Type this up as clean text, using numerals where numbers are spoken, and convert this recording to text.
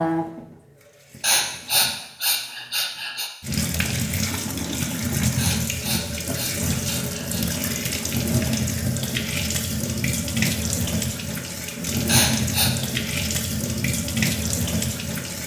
(no speech)